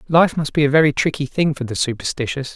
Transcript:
Life must be a very tricky thing for the superstitious.